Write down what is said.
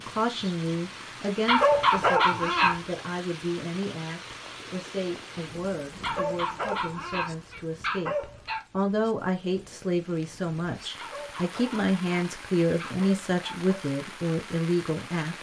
caution you against the supposition that I would do any act or say a word towards helping servants to escape. Although I hate slavery so much, I keep my hands clear of any such wicked or illegal act.